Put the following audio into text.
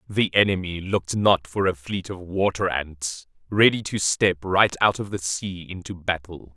The enemy looked not for a fleet of water ants, ready to step right out of the sea into battle.